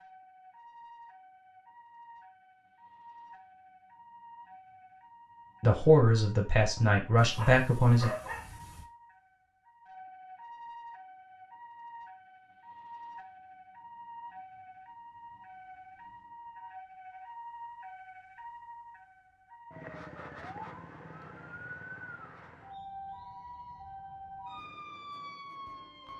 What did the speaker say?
The horrors of the past night rushed back upon his...